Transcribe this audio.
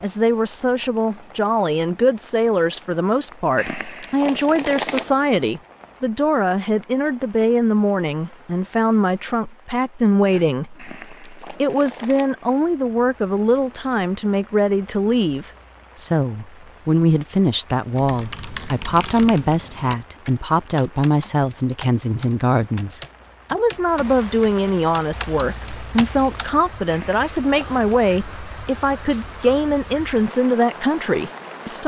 as they were sociable, jolly, and good sailors for the most part. I enjoyed their society. The Dora had entered the bay in the morning and found my trunk packed and waiting. It was then only the work of a little time to make ready to leave. So, when we had finished that wall, I popped on my best hat and popped out by myself into Kensington Gardens. I was not above doing any honest work, and felt confident that I could make my way if I could gain an entrance into that country.